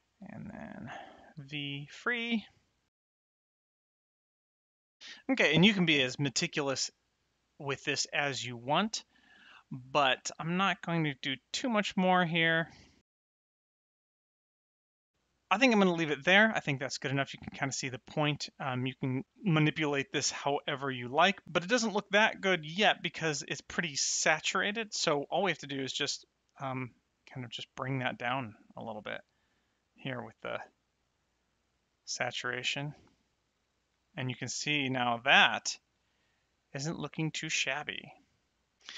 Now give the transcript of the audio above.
And then V free. Okay, and you can be as meticulous with this as you want, but I'm not going to do too much more here. I think I'm going to leave it there. I think that's good enough. You can kind of see the point. You can manipulate this however you like, but it doesn't look that good yet because it's pretty saturated. So all we have to do is just kind of just bring that down a little bit here with the saturation. And you can see now that isn't looking too shabby.